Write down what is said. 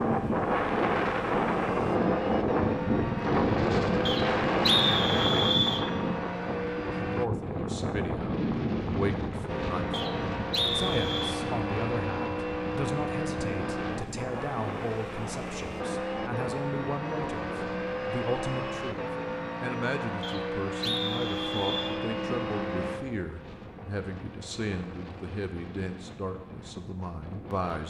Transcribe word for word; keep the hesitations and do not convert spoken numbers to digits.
Northwest video, waiting for nightfall. Science, on the other hand, does not hesitate to tear down old conceptions, and has only one motive, the ultimate truth. An imaginative person might have thought that they trembled with fear, having to descend into the heavy, dense darkness of the mind, buys